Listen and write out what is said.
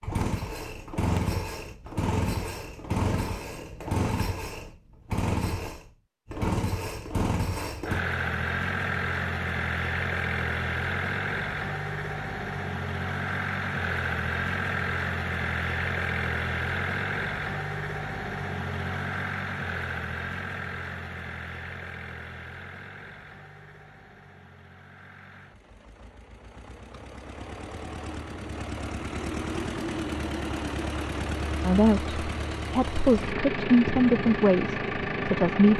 Out. Cat pulls quick in 10 different ways, such as meat,